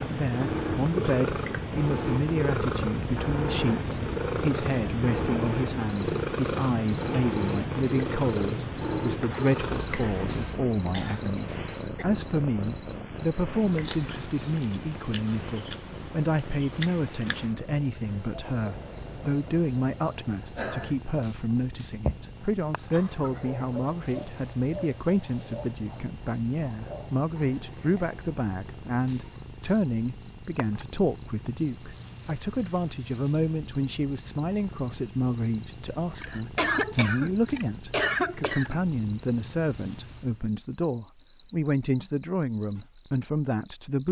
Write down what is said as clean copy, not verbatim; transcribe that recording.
There, on the bed, in the familiar attitude between the sheets, his head resting on his hand, his eyes blazing like living coals, was the dreadful cause of all my agonies. As for me, the performance interested me equally little, and I paid no attention to anything but her, though doing my utmost to keep her from noticing it. Prudence then told me how Marguerite had made the acquaintance of the Duke at Bagnères. Marguerite drew back the bag and, turning, began to talk with the Duke. I took advantage of a moment when she was smiling across at Marguerite to ask her, "Who are you looking at?" A companion, then a servant, opened the door. We went into the drawing room, and from that to the